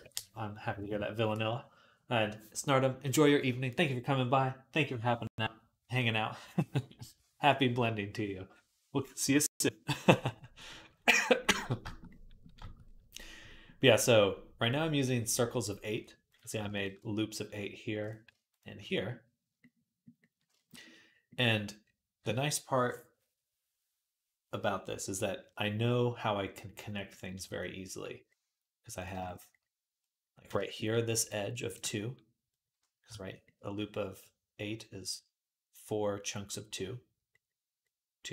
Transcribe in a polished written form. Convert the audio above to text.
I'm happy to hear that, Villanilla. And Snardom, enjoy your evening. Thank you for coming by. Thank you for hanging out. Happy blending to you. We'll see you soon. Yeah, so right now I'm using circles of 8. See, I made loops of 8 here and here. And the nice part about this is that I know how I can connect things very easily, because I have like right here this edge of 2, because right, a loop of 8 is 4 chunks of 2